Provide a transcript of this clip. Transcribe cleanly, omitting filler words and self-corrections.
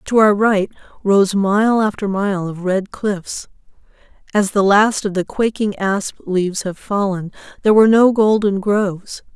To our right rose mile after mile of red cliffs. As the last of the quaking asp leaves have fallen, there were no golden groves.